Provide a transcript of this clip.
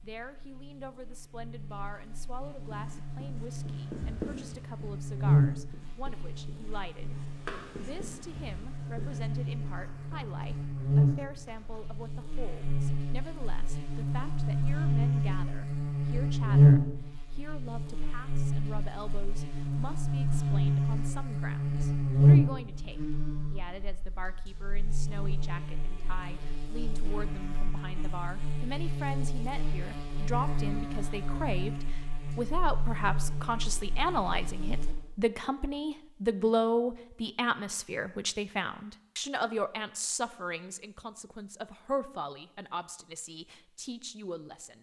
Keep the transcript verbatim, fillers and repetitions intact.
There, he leaned over the splendid bar and swallowed a glass of plain whiskey and purchased a couple of cigars, one of which he lighted. This, to him, represented in part high life, a fair sample of what the whole is. Nevertheless, the fact that here men gather, here chatter, here love to pass and rub elbows, must be explained upon some grounds. What are you going to take? He added as the barkeeper in snowy jacket and tie leaned toward them from behind the bar. The many friends he met here dropped in because they craved, without perhaps consciously analyzing it, the company, the glow, the atmosphere which they found. Of your aunt's sufferings in consequence of her folly and obstinacy teach you a lesson.